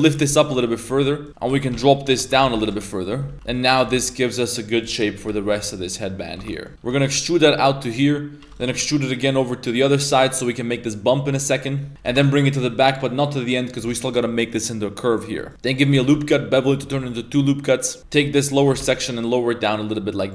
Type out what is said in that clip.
lift this up a little bit further, and we can drop this down a little bit further. And now this gives us a good shape for the rest of this headband here. We're going to extrude that out to here, then extrude it again over to the other side so we can make this bump in a second, and then bring it to the back, but not to the end because we still got to make this into a curve here. Then give me a loop cut, bevel it to turn into 2 loop cuts. Take this lower section and lower it down a little bit like